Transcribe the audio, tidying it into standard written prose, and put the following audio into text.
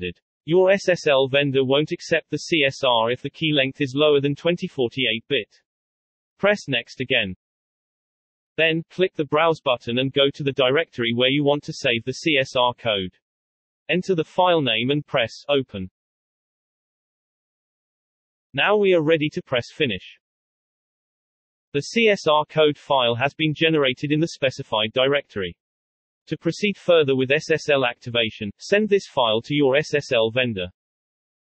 Your SSL vendor won't accept the CSR if the key length is lower than 2048-bit. Press Next again. Then, click the Browse button and go to the directory where you want to save the CSR code. Enter the file name and press Open. Now we are ready to press Finish. The CSR code file has been generated in the specified directory. To proceed further with SSL activation, send this file to your SSL vendor.